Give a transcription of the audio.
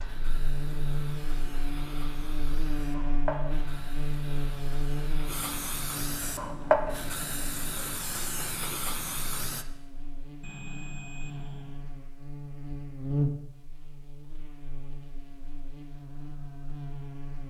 (no speech)